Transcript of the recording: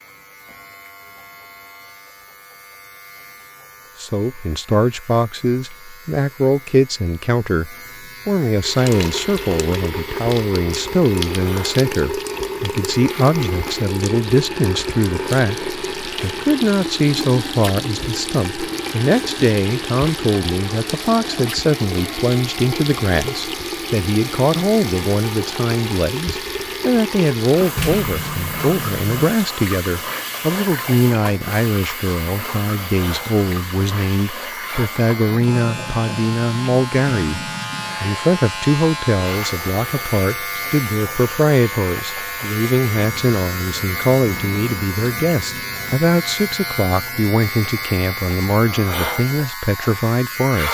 Soap and starch boxes, mackerel kits and counter, forming a silent circle around a towering stove in the center. I could see objects at a little distance through the crack, but could not see so far as the stump. The next day, Tom told me that the fox had suddenly plunged into the grass, that he had caught hold of one of its hind legs, and that they had rolled over and over in the grass together. A little green-eyed Irish girl, 5 days old, was named Pythagorina Podina Mulgari. In front of 2 hotels a block apart stood their proprietors, waving hats and arms and calling to me to be their guest. About 6 o'clock we went into camp on the margin of a famous petrified forest.